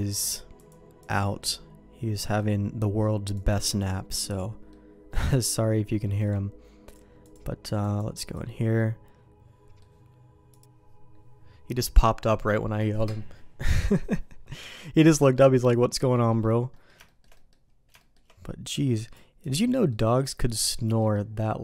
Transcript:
is out. He's having the world's best nap, so sorry if you can hear him. But let's go in here. He just popped up right when I yelled him. He just looked up. He's like, "What's going on, bro?" But geez, did you know dogs could snore that